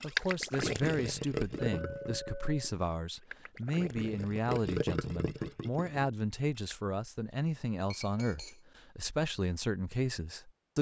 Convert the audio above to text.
Of course, this very stupid thing, this caprice of ours, may be in reality, gentlemen, more advantageous for us than anything else on earth, especially in certain cases.